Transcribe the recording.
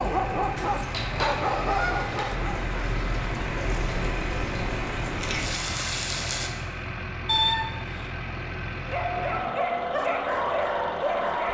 (no speech)